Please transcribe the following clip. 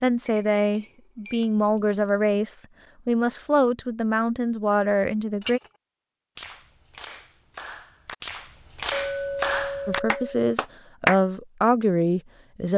Then say they, being mulgars of a race, we must float with the mountain's water into the great for purposes of augury,